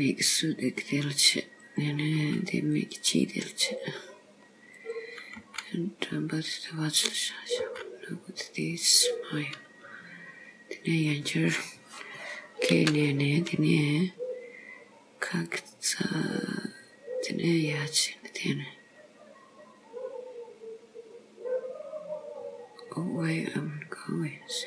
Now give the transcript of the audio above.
Demek sudet kelçi. Yani demek çiğdelçi. But the watch with this my teenager Kenyan tene kakta tene yachin tene away I'm going.